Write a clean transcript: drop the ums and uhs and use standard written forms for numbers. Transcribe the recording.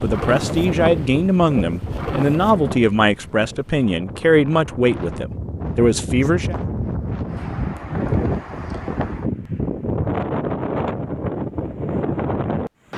with the prestige I had gained among them, and the novelty of my expressed opinion carried much weight with him. There was feverish...